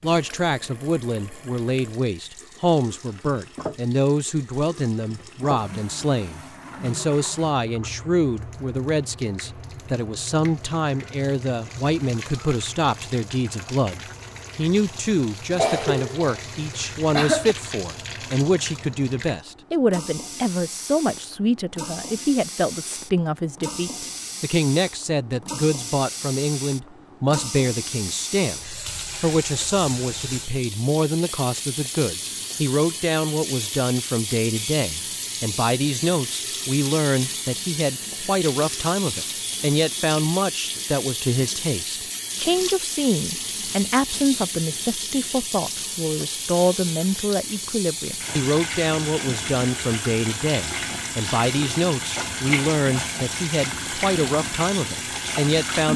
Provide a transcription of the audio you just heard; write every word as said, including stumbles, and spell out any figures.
Large tracts of woodland were laid waste, homes were burnt, and those who dwelt in them robbed and slain. And so sly and shrewd were the redskins that it was some time ere the white men could put a stop to their deeds of blood. He knew, too, just the kind of work each one was fit for, and which he could do the best. It would have been ever so much sweeter to her if he had felt the sting of his defeat. The king next said that goods bought from England must bear the king's stamp, for which a sum was to be paid more than the cost of the goods. He wrote down what was done from day to day, and by these notes we learn that he had quite a rough time of it, and yet found much that was to his taste. Change of scene and absence of the necessity for thought will restore the mental equilibrium. He wrote down what was done from day to day, and by these notes we learn that he had quite a rough time of it, and yet found